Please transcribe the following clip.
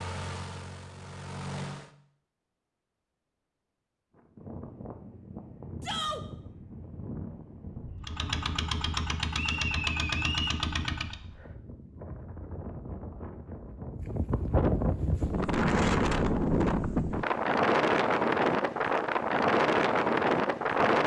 (no speech)